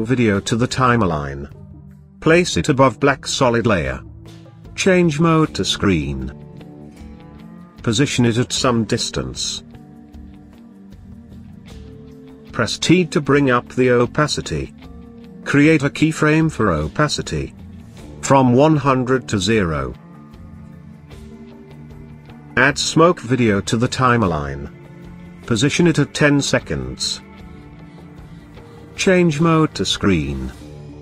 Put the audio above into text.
video to the timeline. Place it above black solid layer. Change mode to screen. Position it at some distance. Press T to bring up the opacity. Create a keyframe for opacity. From 100 to 0. Add smoke video to the timeline. Position it at 10 seconds. Change mode to screen.